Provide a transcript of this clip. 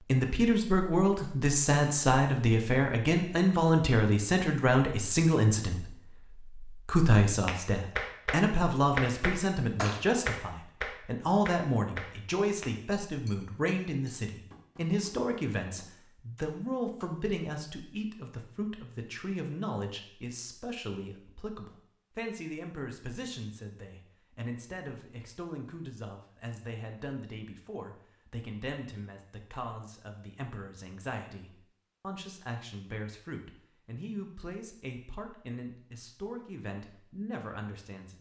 In the Petersburg world, this sad side of the affair again involuntarily centered around a single incident: Kutaisov's death. Anna Pavlovna's presentiment was justified, and all that morning a joyously festive mood reigned in the city. In historic events, the rule forbidding us to eat of the fruit of the tree of knowledge is specially applicable. Fancy the emperor's position, said they, and instead of extolling Kutuzov as they had done the day before, they condemned him as the cause of the emperor's anxiety. Conscious action bears fruit, and he who plays a part in an historic event never understands it.